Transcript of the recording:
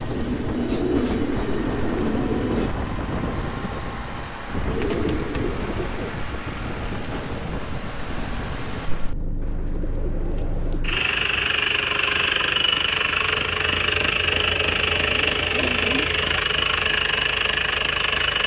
(no speech)